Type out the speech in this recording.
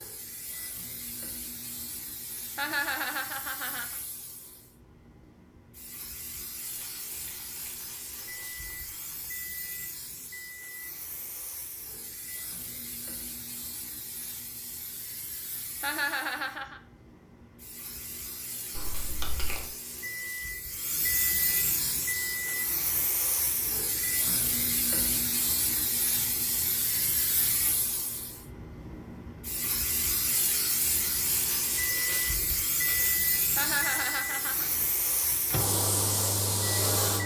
(no speech)